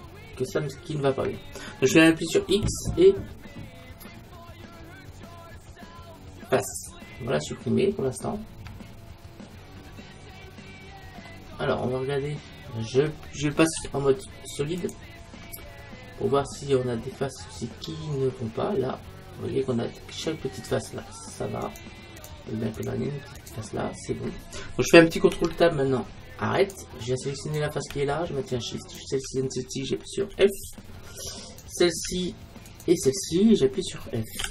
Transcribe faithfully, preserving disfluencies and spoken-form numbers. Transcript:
que ça ce qui ne va pas bien. Donc je vais appuyer sur X et passe. Voilà, supprimer pour l'instant. Alors on va regarder. Je, je passe en mode solide pour voir si on a des faces aussi qui ne vont pas. Là, vous voyez qu'on a chaque petite face là, ça va. Et bien que là, une petite face là, c'est bon. Donc je fais un petit contrôle tab maintenant. Arrête. Je viens sélectionner la face qui est là. Je maintiens Shift. Je sélectionne celle-ci. J'appuie sur F. Celle-ci et celle-ci. J'appuie sur F.